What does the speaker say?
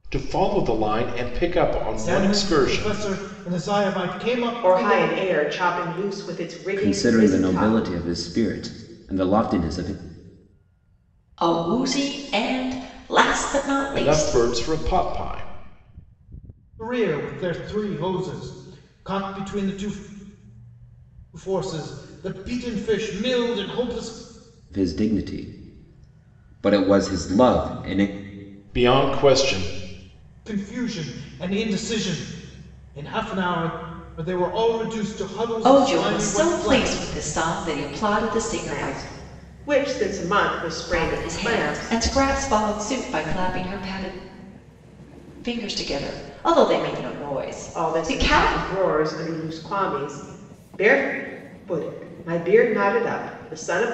to follow the line and pick up on one excursion. And the Zyobite came up or high in air, chopping loose with its rigging. Considering the nobility of his spirit and the loftiness of it. A woozy and, last but not least, enough birds for a pot pie. The rear with their 3 hoses, caught between the 2 forces, the beaten fish milled in hopeless of his dignity. But it was his love in it. Beyond question. Confusion and indecision. In half an hour, they were all reduced to huddles. Ojo was so pleased with this song that he applauded the singer, which since a month was sprayed at his hands, and Scraps followed suit by clapping her padded fingers together, although they made no noise. All this in drawers under loose kwamis, barefooted, my beard knotted up, the son of